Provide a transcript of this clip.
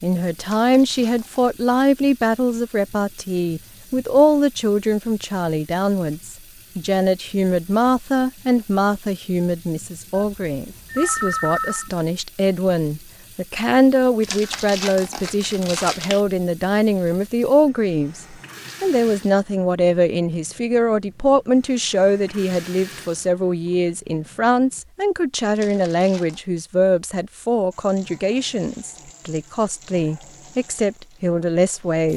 In her time she had fought lively battles of repartee with all the children from Charlie downwards. Janet humoured Martha, and Martha humoured Mrs. Orgreave. This was what astonished Edwin, the candour with which Bradlaugh's position was upheld in the dining room of the Orgreaves, and there was nothing whatever in his figure or deportment to show that he had lived for several years in France and could chatter in a language whose verbs had 4 conjugations. Costly, except Hilda Lessways.